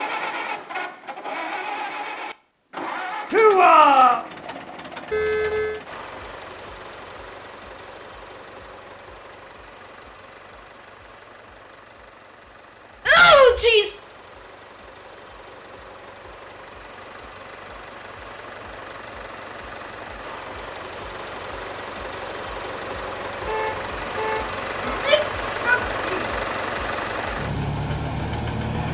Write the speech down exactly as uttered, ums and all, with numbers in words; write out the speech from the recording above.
Tua! Oh, jeez!